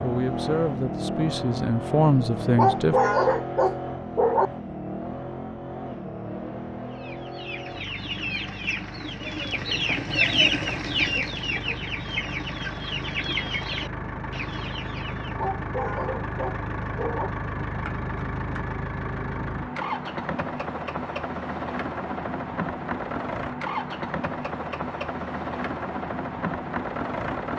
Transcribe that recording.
but we observe that the species and forms of things differ.